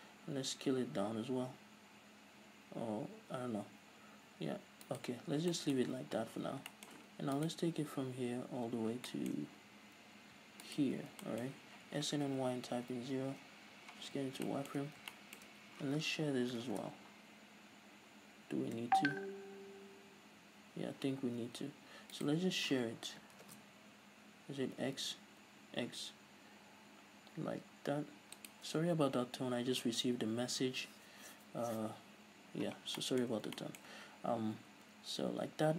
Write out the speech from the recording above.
Let's scale it down as well. Oh, I don't know. Yeah, okay, let's just leave it like that for now. And now let's take it from here all the way to here. Alright, SN on Y and type in 0. Let's get into wireframe. And let's share this as well. Do we need to? Yeah, I think we need to. So let's just share it. Is it X? X. Like that. Sorry about that tone. I just received a message. Yeah, so sorry about the tone. So like that.